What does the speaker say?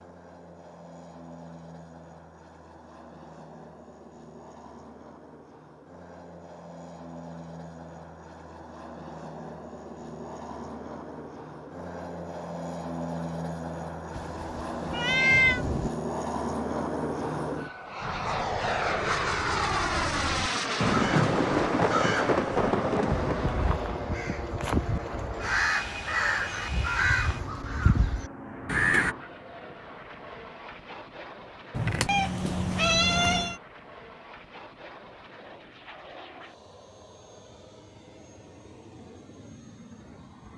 (no speech)